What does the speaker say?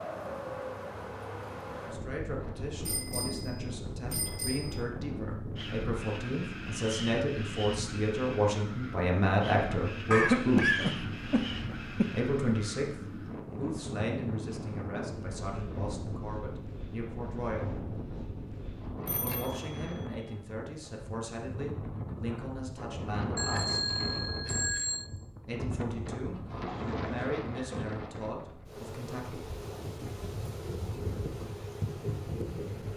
Straight repetition of Body Snatcher's attempt reinterred Deaver, April 14th, assassinated in Ford's Theater, Washington, by a mad actor, Wilkes Booth. April 26th, Booth slain in resisting arrest by Sergeant Boston Corbett, near Port Royal. When watching him in the 1830s, said foresightedly, Lincoln has touched land at last. 1842, married Miss Mary Todd of Kentucky.